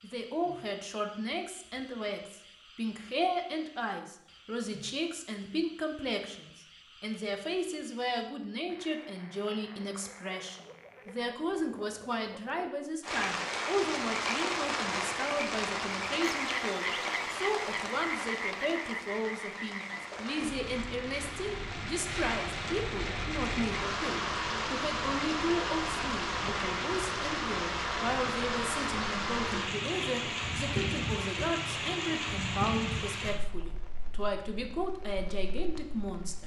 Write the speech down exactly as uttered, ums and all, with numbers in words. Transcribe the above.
They all had short necks and legs, pink hair and eyes, rosy cheeks and pink complexions, and their faces were good-natured and jolly in expression. Their clothing was quite dry by this time, although much wrinkled and discolored by the penetrating cold, so at once they prepared to follow the Pinkies. Lizzie and Ernestine despised people, not neighborhood, who had only two or three, little boys and girls. While they were sitting and talking together, the captain of the guards entered and bowed respectfully. "'Twould like to be called a gigantic monster,"